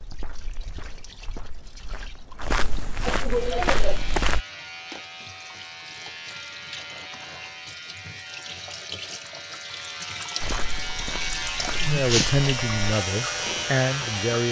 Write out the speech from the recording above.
I've attended another and very